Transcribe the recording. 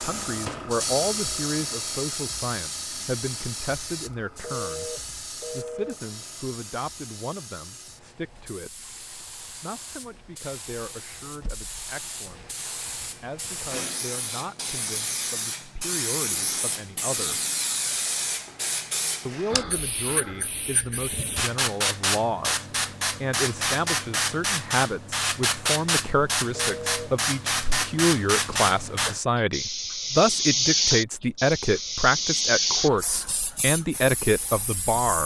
countries where all the theories of social science have been contested in their turn, the citizens who have adopted one of them stick to it, not so much because they are assured of its excellence, as because they are not convinced of the superiority of any other. The will of the majority is the most general of laws, and it establishes certain habits which form the characteristics of each peculiar class of society. Thus it dictates the etiquette practiced at courts and the etiquette of the bar.